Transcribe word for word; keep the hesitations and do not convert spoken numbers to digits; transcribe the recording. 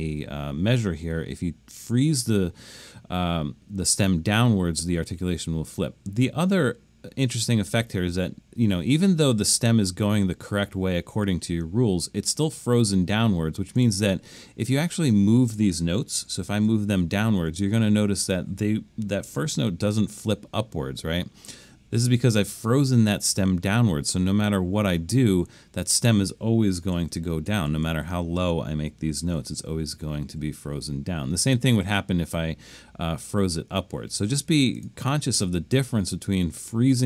a uh, measure here. If you freeze the um, the stem downwards, the articulation will flip. The other interesting effect here is that, you know, even though the stem is going the correct way according to your rules, it's still frozen downwards, which means that if you actually move these notes, so if I move them downwards, you're going to notice that they that first note doesn't flip upwards, right? This is because I've frozen that stem downwards, so no matter what I do, that stem is always going to go down. No matter how low I make these notes, it's always going to be frozen down. The same thing would happen if I uh, froze it upwards. So just be conscious of the difference between freezing